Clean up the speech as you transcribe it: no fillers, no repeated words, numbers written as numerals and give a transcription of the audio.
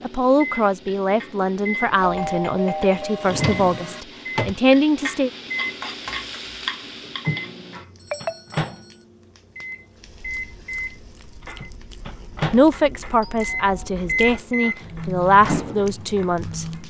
Apollo Crosbie left London for Allington on the 31st of August, intending to stay. No fixed purpose as to his destiny for the last of those 2 months.